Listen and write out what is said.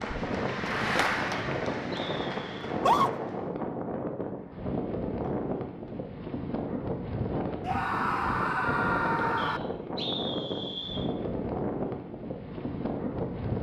(no speech)